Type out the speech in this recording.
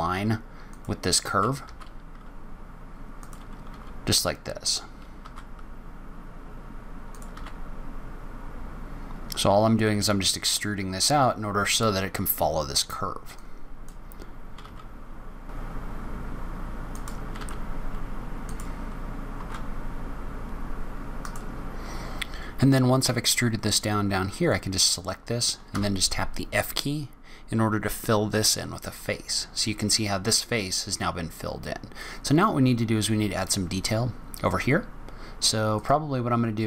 line with this curve, just like this. So all I'm doing is I'm just extruding this out in order so that it can follow this curve. And then once I've extruded this down here, I can just select this and then just tap the F key in order to fill this in with a face. So you can see how this face has now been filled in. So now what we need to do is we need to add some detail over here. So probably what I'm going to do